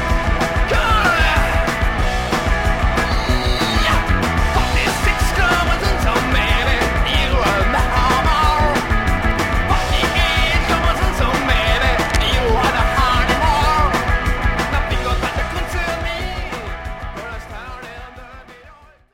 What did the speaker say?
(no speech)